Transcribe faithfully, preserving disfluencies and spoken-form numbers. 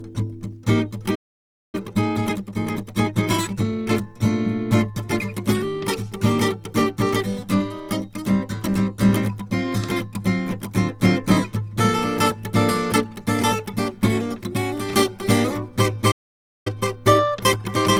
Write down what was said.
(no speech)